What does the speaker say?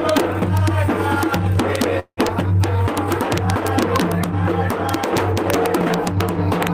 (no speech)